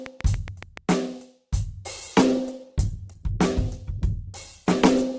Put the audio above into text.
(no speech)